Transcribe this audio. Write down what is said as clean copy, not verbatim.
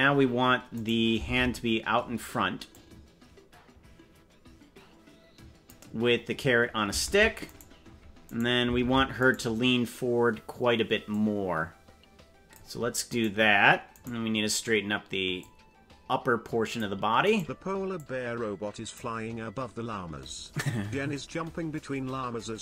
Now we want the hand to be out in front with the carrot on a stick. And then we want her to lean forward quite a bit more. So let's do that. And then we need to straighten up the upper portion of the body. The polar bear robot is flying above the llamas. Jen is jumping between llamas as